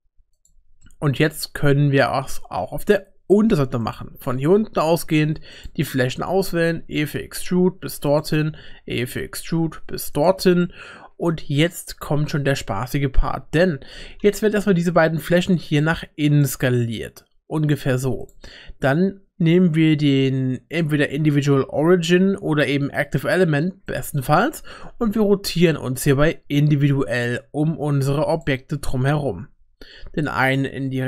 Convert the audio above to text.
Und jetzt können wir auch auf der Unterseite machen. Von hier unten ausgehend die Flächen auswählen, EFE Extrude bis dorthin, EFE Extrude bis dorthin. Und jetzt kommt schon der spaßige Part, denn jetzt wird erstmal diese beiden Flächen hier nach innen skaliert. Ungefähr so. Dann nehmen wir den entweder Individual Origin oder eben Active Element bestenfalls und wir rotieren uns hierbei individuell um unsere Objekte drumherum. Den einen in die